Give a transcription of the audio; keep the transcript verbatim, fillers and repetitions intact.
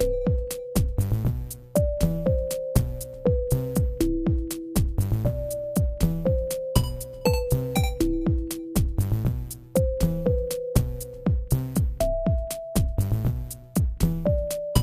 (no speech)